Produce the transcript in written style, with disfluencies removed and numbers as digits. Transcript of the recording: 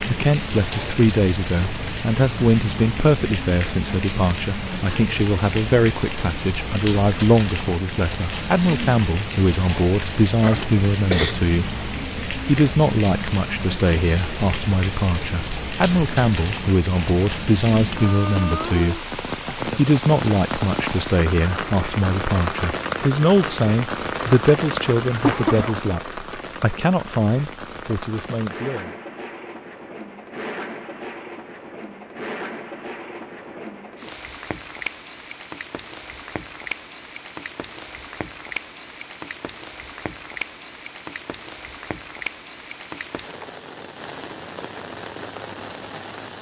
Kent left us 3 days ago, and as the wind has been perfectly fair since her departure, I think she will have a very quick passage and arrive long before this letter. Admiral Campbell, who is on board, desires to be remembered to you. He does not like much to stay here after my departure. Admiral Campbell, who is on board, desires to be remembered to you. He does not like much to stay here after my departure. There's an old saying, the devil's children have the devil's luck. I cannot find, or to this moment learn,